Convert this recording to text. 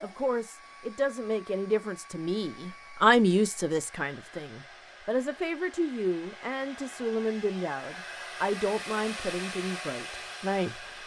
Of course, it doesn't make any difference to me. I'm used to this kind of thing. But as a favor to you and to Suleiman bin Daoud, I don't mind putting things right. Right.